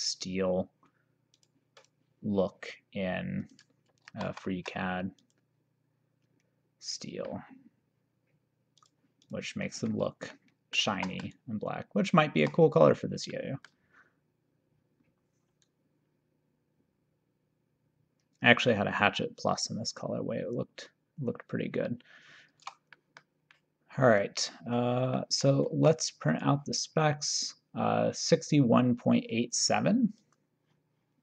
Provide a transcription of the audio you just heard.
steel look in FreeCAD steel, which makes them look shiny and black, which might be a cool color for this yo-yo. I actually had a Hatchet Plus in this colorway. It looked pretty good. All right, so let's print out the specs. 61.87.